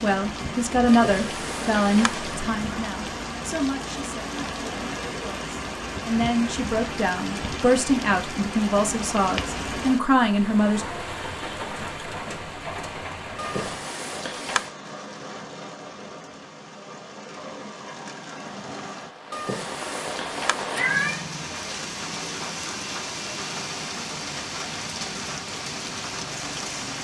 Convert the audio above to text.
Well, he's got another Valentine now. So much, she said. And then she broke down, bursting out into convulsive sobs and crying in her mother's.